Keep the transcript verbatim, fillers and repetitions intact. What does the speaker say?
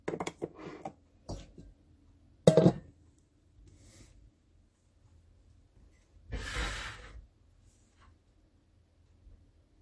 (no speech)